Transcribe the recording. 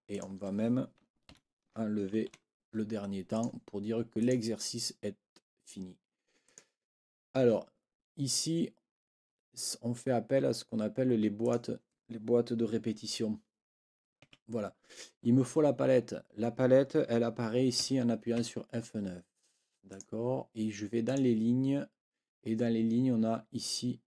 Et on va même enlever le dernier temps pour dire que l'exercice est fini. Alors, ici, on fait appel à ce qu'on appelle les boîtes de répétition. Voilà. Il me faut la palette. La palette, elle apparaît ici en appuyant sur F9. D'accord? Et je vais dans les lignes. Et dans les lignes, on a ici